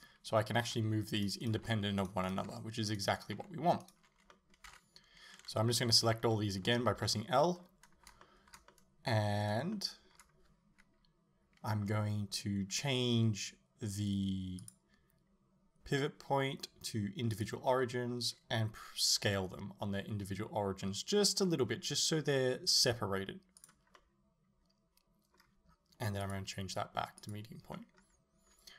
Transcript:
So I can actually move these independent of one another, which is exactly what we want. So I'm just going to select all these again by pressing L, and I'm going to change the pivot point to individual origins and scale them on their individual origins just a little bit, just so they're separated. And then I'm going to change that back to meeting point.